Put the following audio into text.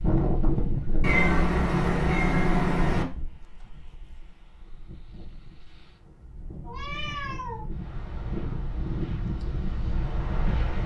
(no speech)